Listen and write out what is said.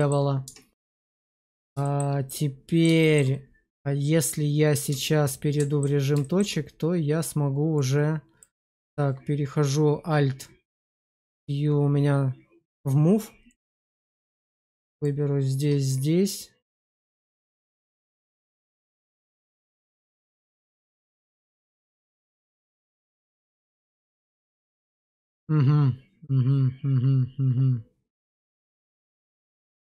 Теперь, если я сейчас перейду в режим точек, то я смогу уже... Так, перехожу Alt и у меня в Move. Выберу здесь.